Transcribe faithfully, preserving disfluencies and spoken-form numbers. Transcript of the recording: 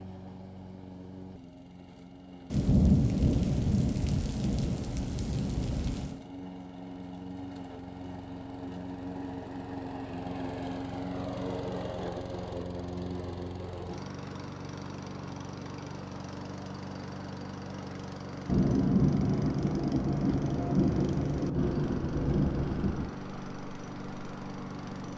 (no speech)